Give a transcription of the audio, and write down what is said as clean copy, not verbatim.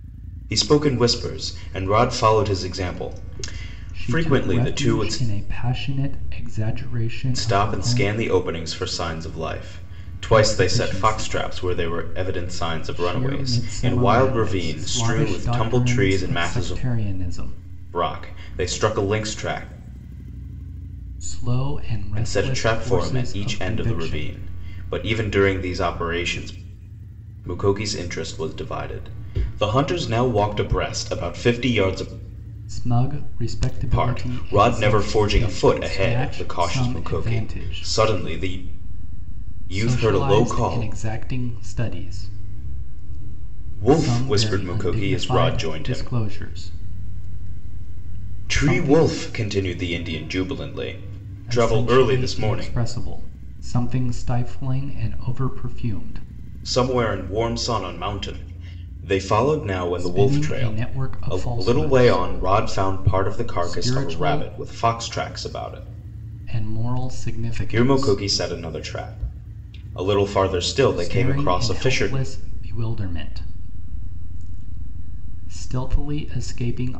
He spoke in whispers, and Rod followed his example. Frequently the two would in a passionate exaggeration stop and scan the openings for signs of life. Twice they set fox traps where there were evident signs of runaways. In wild ravines strewn with tumbled trees and masses of rock, they struck a lynx track and set a trap for him at each end of the ravine. But even during these operations, Mukoki's interest was divided. The hunters now walked abreast, about 50 yards apart, Rod never forging a foot ahead of the cautious Mukoki. Suddenly, the youth heard a low call. "Wolf," whispered Mukoki as Rod joined him. "Tree wolf," continued the Indian jubilantly. "Traveled early this morning. Something stifling and over-perfumed. Somewhere in warm sun on mountain." They followed now in the wolf trail. A little way on, Rod found part of the carcass of a rabbit with fox tracks about it. And moral significance. Here Mukoki set another trap. A little farther still, they came across a fisherman. Bewilderment. Stealthily escaping